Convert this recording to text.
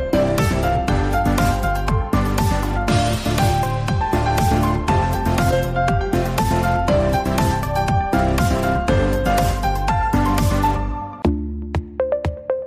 (no speech)